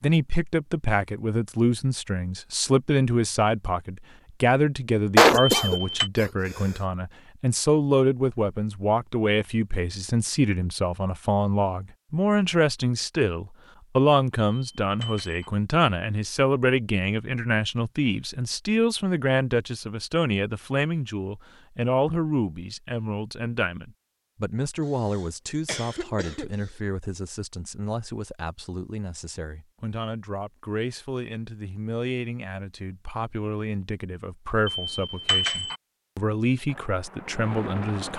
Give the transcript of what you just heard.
Then he picked up the packet with its loosened strings, slipped it into his side pocket, gathered together the arsenal which had decorated Quintana, and so loaded with weapons, walked away a few paces and seated himself on a fallen log. More interesting still, along comes Don Jose Quintana and his celebrated gang of international thieves, and steals from the Grand Duchess of Estonia the flaming jewel and all her rubies, emeralds, and diamonds. But Mr. Waller was too soft-hearted to interfere with his assistants unless it was absolutely necessary. Quintana dropped gracefully into the humiliating attitude popularly indicative of prayerful supplication. Over a leafy crust that trembled under his